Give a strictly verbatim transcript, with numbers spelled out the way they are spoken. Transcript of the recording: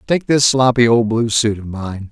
Take this sloppy old blue suit of mine.